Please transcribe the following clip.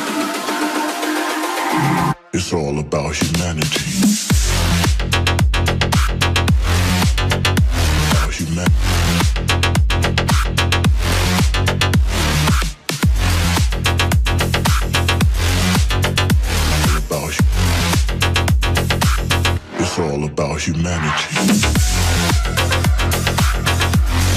It's all about humanity. It's all about humanity.